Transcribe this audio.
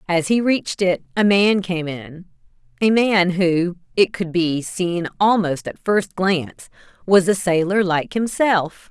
As he reached it, a man came in. A man who, it could be seen almost at first glance, was a sailor like himself.